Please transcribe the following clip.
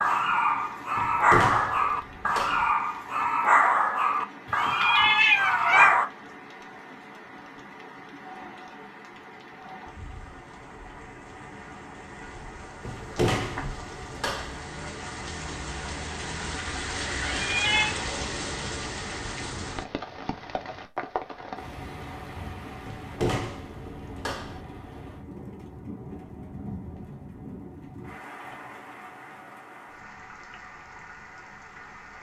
(no speech)